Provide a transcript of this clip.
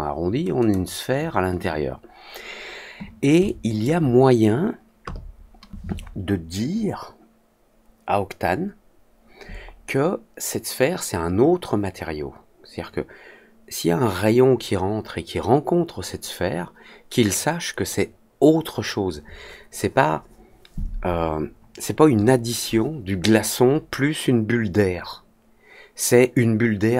arrondi, on a une sphère à l'intérieur. Et il y a moyen de dire à Octane que cette sphère, c'est un autre matériau. C'est-à-dire que s'il y a un rayon qui rentre et qui rencontre cette sphère, qu'il sache que c'est autre chose. C'est pas une addition du glaçon plus une bulle d'air. C'est une bulle d'air